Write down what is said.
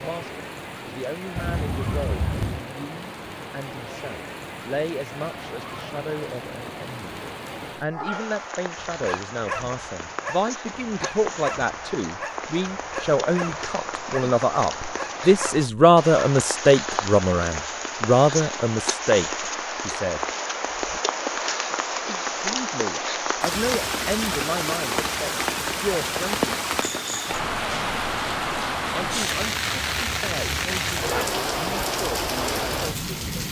Master, the only man in the world who he and himself lay as much as the shadow of an enemy. And even that faint shadow was now passing. If I begin to talk like that too, we shall only cut one another up. This is rather a mistake, Romoran. Rather a mistake, he said. Believe me, I've no end in my mind except pure friendship. I think I'm 55, 20 years, I'm not sure if I'm